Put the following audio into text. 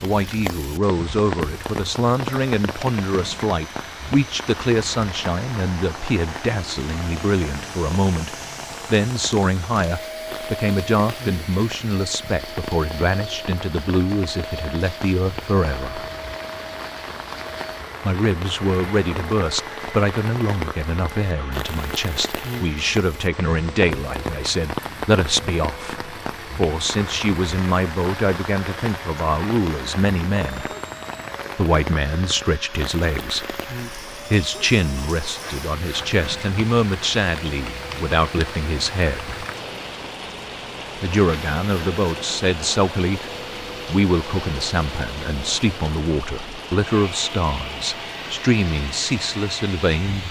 The white eagle rose over it with a slanting and ponderous flight, reached the clear sunshine, and appeared dazzlingly brilliant for a moment. Then, soaring higher, became a dark and motionless speck before it vanished into the blue as if it had left the earth forever. My ribs were ready to burst, but I could no longer get enough air into my chest. "We should have taken her in daylight," I said. "Let us be off." For since she was in my boat, I began to think of our ruler's many men. The white man stretched his legs. His chin rested on his chest, and he murmured sadly, without lifting his head. The juragan of the boat said sulkily, "We will cook in the sampan and sleep on the water, a litter of stars, streaming ceaseless and vain